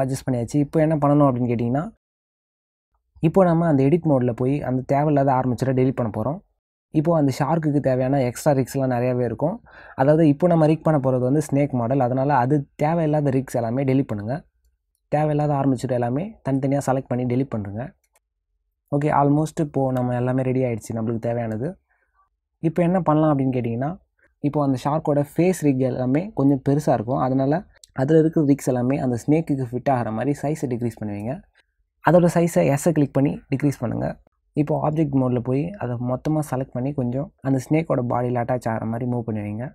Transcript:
Adjust பண்ணியாச்சு. இப்போ என்ன பண்ணணும் அப்படின்னு கேட்டிங்கன்னா, இப்போ நம்ம அந்த எடிட் மோடில் போய் அந்த தேவையில்லாத ஆர்மேச்சரை டெலிட் பண்ண போகிறோம். இப்போது அந்த ஷார்க்குக்கு தேவையான எக்ஸ்ட்ரா ரிக்ஸ்லாம் நிறையாவே இருக்கும். அதாவது இப்போ நம்ம ரிக் பண்ண போகிறது வந்து ஸ்னேக் மாடல். அதனால் அது தேவையில்லாத ரிக்ஸ் எல்லாமே டெலிட் பண்ணுங்கள். தேவையில்லாத ஆர்மேச்சர் எல்லாமே தனித்தனியாக செலக்ட் பண்ணி டெலிட் பண்ணுறங்க. ஓகே, ஆல்மோஸ்ட் இப்போது நம்ம எல்லாமே ரெடி ஆகிடுச்சு நம்மளுக்கு தேவையானது. இப்போ என்ன பண்ணலாம் அப்படின்னு கேட்டிங்கன்னா, இப்போது அந்த ஷார்க்கோட ஃபேஸ் ரிக் எல்லாமே கொஞ்சம் பெருசாக இருக்கும். அதனால் அதில் இருக்கிற ரிக்ஸ் எல்லாமே அந்த ஸ்னேக்குக்கு ஃபிட் ஆகிற மாதிரி சைஸை டிக்ரீஸ் பண்ணுவீங்க. அதோட சைஸை எஸ்ஸை கிளிக் பண்ணி டிக்ரீஸ் பண்ணுங்கள். இப்போது ஆப்ஜெக்ட் மோடில் போய் அதை மொத்தமாக செலக்ட் பண்ணி கொஞ்சம் அந்த ஸ்னேக்கோட பாடியில் அட்டாச் ஆகிற மாதிரி மூவ் பண்ணுவீங்க.